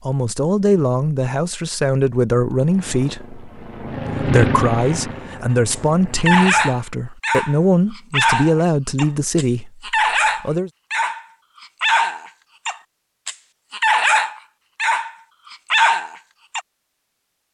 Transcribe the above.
Almost all day long the house resounded with their running feet, their cries, and their spontaneous laughter. But no one was to be allowed to leave the city. Others